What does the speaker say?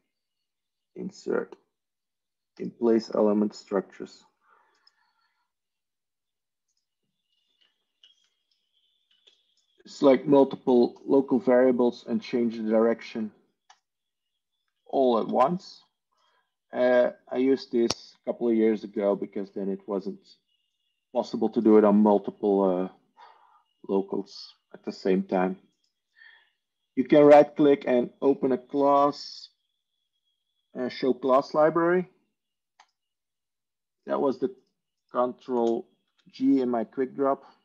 insert in place element structures. Select multiple local variables and change the direction all at once. I used this a couple of years ago because then it wasn't possible to do it on multiple locals at the same time. You can right click and open a class, show class library. That was the Ctrl G in my quick drop.